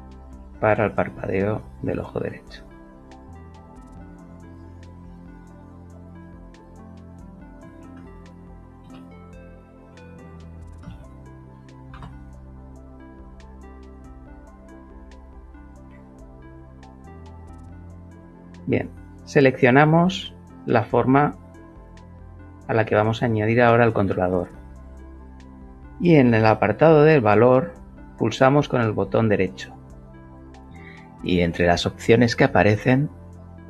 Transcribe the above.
para el parpadeo del ojo derecho. Bien, seleccionamos la forma a la que vamos a añadir ahora el controlador. Y en el apartado del valor pulsamos con el botón derecho. Y entre las opciones que aparecen